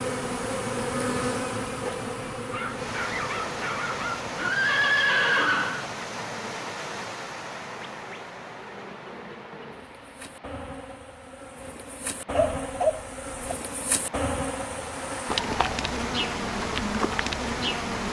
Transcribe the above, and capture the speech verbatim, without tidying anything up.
(no speech)